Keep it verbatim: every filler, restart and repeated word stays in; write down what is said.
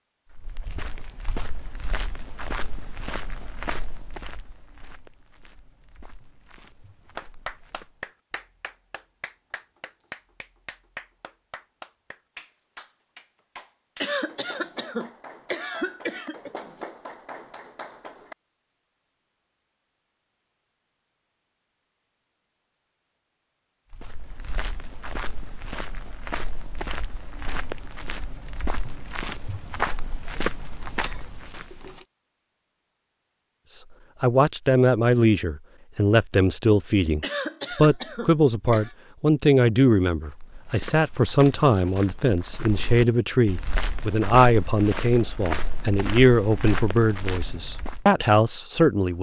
I watched them at my leisure and left them still feeding. But, quibbles apart, one thing I do remember. I sat for some time on the fence in the shade of a tree, with an eye upon the cane swamp and an ear open for bird voices. That house certainly